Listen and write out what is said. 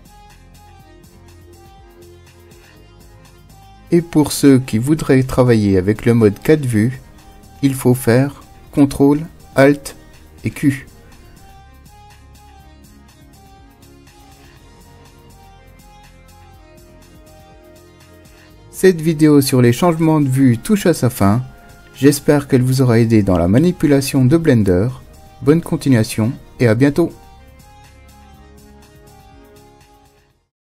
Et pour ceux qui voudraient travailler avec le mode 4 vues, il faut faire CTRL, ALT et Q. Cette vidéo sur les changements de vue touche à sa fin. J'espère qu'elle vous aura aidé dans la manipulation de Blender. Bonne continuation et à bientôt.